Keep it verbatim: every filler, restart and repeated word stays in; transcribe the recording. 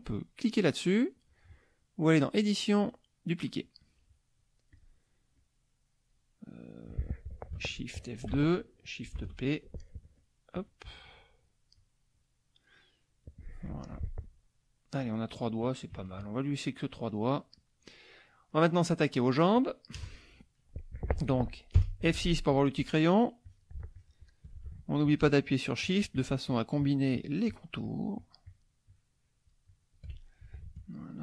On peut cliquer là-dessus, ou aller dans édition, dupliquer. Euh, Shift F deux, Shift P, hop. Voilà. Allez, on a trois doigts, c'est pas mal. On va lui laisser que trois doigts. On va maintenant s'attaquer aux jambes. Donc, F six pour avoir l'outil crayon. On n'oublie pas d'appuyer sur Shift de façon à combiner les contours. Voilà.